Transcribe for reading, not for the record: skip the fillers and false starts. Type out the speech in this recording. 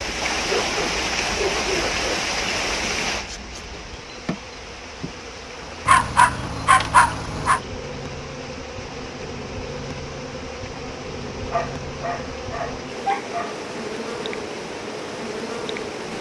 (no speech)